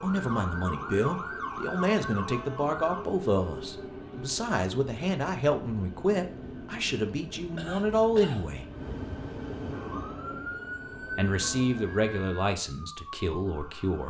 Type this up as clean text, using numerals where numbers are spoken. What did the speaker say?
Oh, never mind the money, Bill. The old man's gonna take the bark off both of us. Besides, with the hand I helped him requip, I should have beat you and won it all anyway. And receive the regular license to kill or cure.